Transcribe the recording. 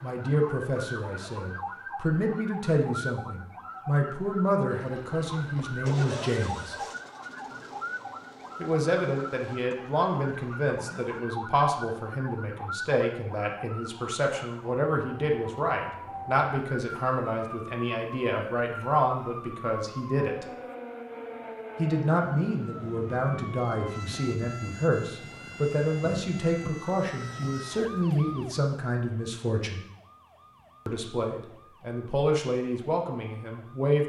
"My dear Professor," I said, "permit me to tell you something. My poor mother had a cousin whose name was James." It was evident that he had long been convinced that it was impossible for him to make a mistake, and that, in his perception, whatever he did was right, not because it harmonized with any idea of right and wrong, but because he did it. "He did not mean that you are bound to die if you see an empty hearse, but that unless you take precautions, you will certainly meet with some kind of misfortune." Displayed, and the Polish ladies welcoming him waved